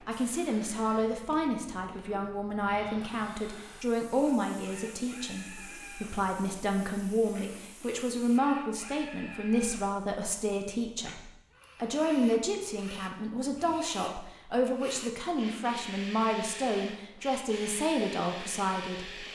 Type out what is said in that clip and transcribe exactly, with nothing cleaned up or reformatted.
I consider Miss Harlow the finest type of young woman I have encountered during all my years of teaching, replied Miss Duncan warmly, which was a remarkable statement from this rather austere teacher. Adjoining the gipsy encampment was a doll shop, over which the cunning freshman Myra Stone, dressed as a sailor doll, presided.